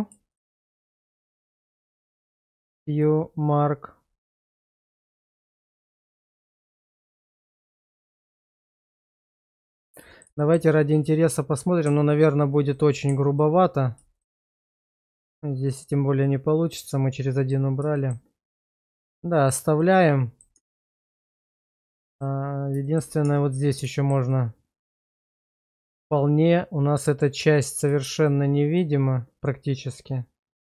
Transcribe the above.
mark Давайте ради интереса посмотрим, но, наверное, будет очень грубовато. Здесь тем более не получится, мы через 1 убрали. Да, оставляем. Единственное, вот здесь еще можно вполне, у нас эта часть совершенно невидима практически.